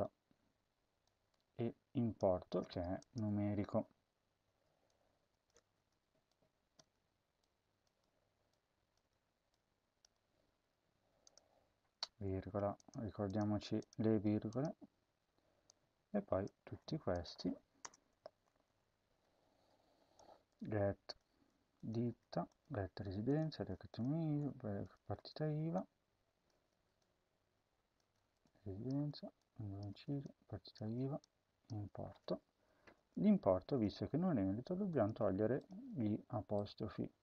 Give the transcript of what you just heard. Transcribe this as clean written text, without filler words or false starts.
e importo, che è numerico. Virgola, ricordiamoci le virgole, e poi tutti questi get ditta, get residenza, partita IVA, residenza, partita IVA, importo. L'importo, visto che non è edito, dobbiamo togliere gli apostrofi